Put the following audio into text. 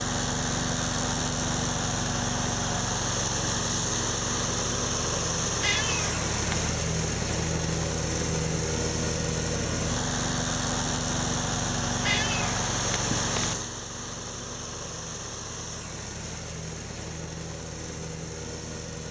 (no speech)